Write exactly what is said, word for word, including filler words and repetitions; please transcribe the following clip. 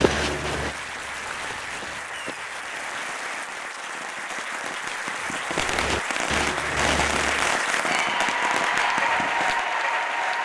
(no speech)